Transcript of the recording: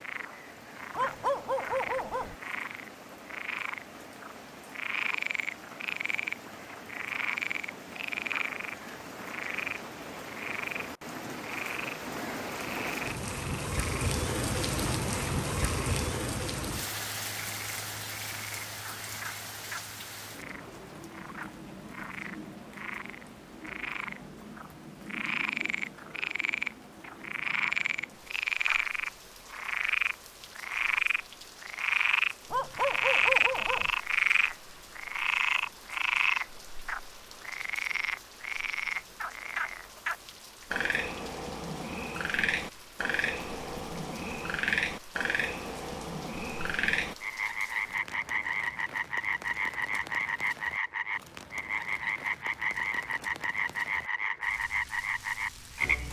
(no speech)